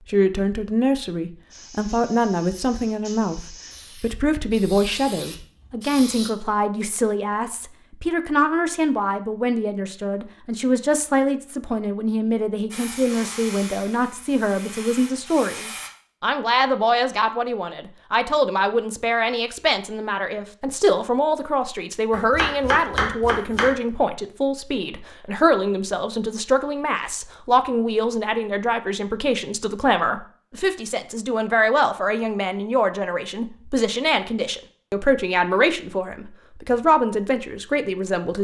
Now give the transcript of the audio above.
She returned to the nursery and found Nana with something in her mouth, which proved to be the boy's shadow. Again, Tink replied, "You silly ass." Peter could not understand why, but Wendy understood, and she was just slightly disappointed when he admitted that he came to the nursery window not to see her, but to listen to stories. "I'm glad the boy has got what he wanted. I told him I wouldn't spare any expense in the matter if..." And still, from all the cross streets, they were hurrying and rattling toward the converging point at full speed, and hurling themselves into the struggling mass, locking wheels and adding their drivers' imprecations to the clamor. 50 cents is doing very well for a young man in your generation, position and condition. Approaching admiration for him, because Robin's adventures greatly resembled his